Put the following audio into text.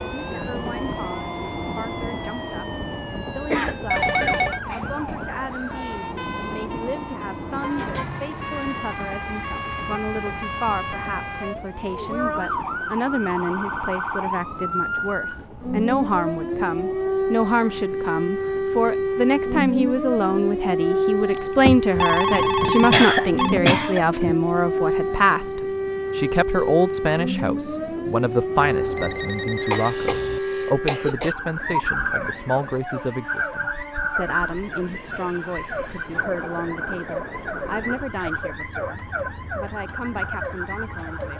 Mr. Irvine paused. Arthur jumped up, filling his glass again. "A bumper to add indeed, and may he live to have sons as faithful and clever as himself." Gone a little too far, perhaps, in flirtation, but another man in his place would have acted much worse. And no harm should come, for the next time he was alone with Hetty he would explain to her that she must not think seriously of him or of what had passed. She kept her old Spanish house, one of the finest specimens in Sulaco, open for the dispensation of the small graces of existence, said Adam in his strong voice that could be heard along the table. "I've never dined here before, but I come by Captain Donnithorne's wish.